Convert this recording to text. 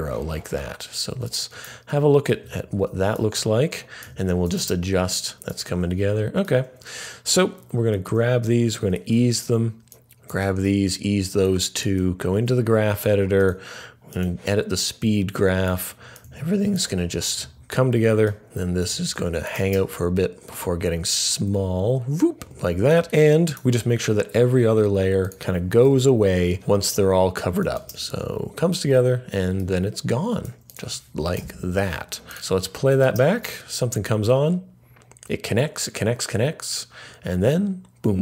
like that. So let's have a look at what that looks like, and then we'll just adjust. That's coming together. Okay, so we're going to grab these, we're going to ease them, grab these, ease those two, go into the graph editor, we're going to edit the speed graph. Everything's going to just come together, then this is going to hang out for a bit before getting small, whoop, like that, and we just make sure that every other layer kind of goes away once they're all covered up. So comes together and then it's gone, just like that. So let's play that back. Something comes on, it connects, and then boom.